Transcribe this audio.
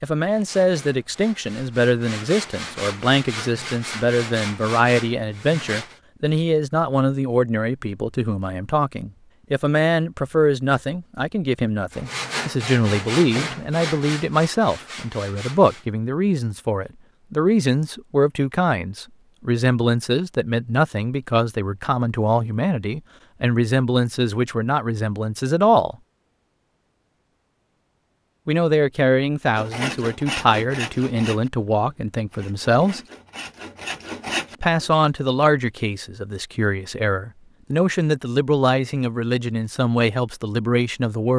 If a man says that extinction is better than existence, or blank existence better than variety and adventure, then he is not one of the ordinary people to whom I am talking. If a man prefers nothing, I can give him nothing. This is generally believed, and I believed it myself until I read a book giving the reasons for it. The reasons were of two kinds: resemblances that meant nothing because they were common to all humanity, and resemblances which were not resemblances at all. We know they are carrying thousands who are too tired or too indolent to walk and think for themselves. Pass on to the larger cases of this curious error. The notion that the liberalizing of religion in some way helps the liberation of the world